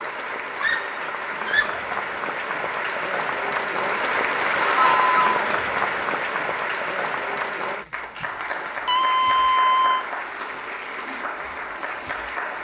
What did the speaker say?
(no speech)